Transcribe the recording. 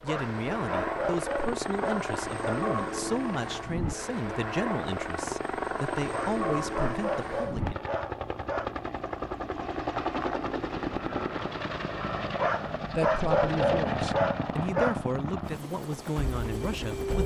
Yet in reality, those personal interests of the moment so much transcend the general interests that they always prevent the public. That property of yours. And he therefore looked at what was going on in Russia with